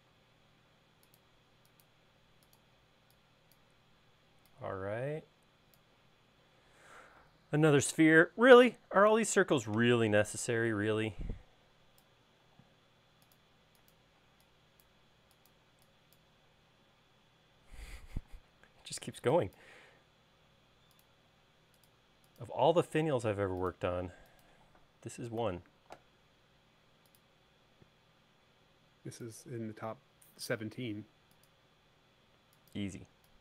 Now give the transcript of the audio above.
All right. Another sphere. Really? Are all these circles really necessary? Really? It just keeps going. Of all the finials I've ever worked on, this is one. This is in the top 17. Easy.